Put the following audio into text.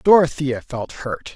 Dorothea felt hurt.